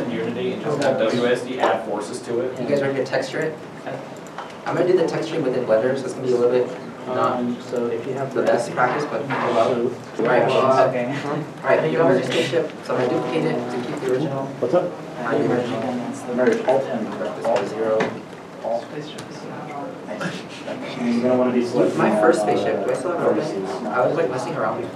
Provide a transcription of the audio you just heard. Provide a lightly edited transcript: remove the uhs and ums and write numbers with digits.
Unity and just have WSD add forces to it. You guys ready to texture it? I'm going to do the texturing within Blender, so it's going to be a little bit so if you have the best practice, but below. Alright, Alright, you have your spaceship, so I'm going to duplicate it to keep the original. What's up? How are you merging? Merge Alt and Alt 0. All spaceships. Nice. You're going to want to be selected. My first spaceship, do I still have it? I was like messing around before.